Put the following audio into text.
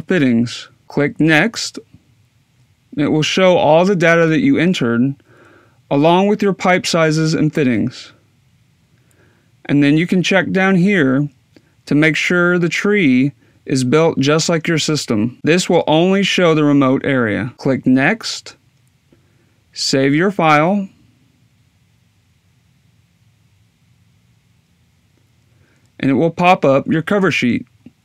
biddings. Click Next. It will show all the data that you entered, along with your pipe sizes and fittings. And then you can check down here to make sure the tree is built just like your system. This will only show the remote area. Click Next. Save your file. And it will pop up your cover sheet.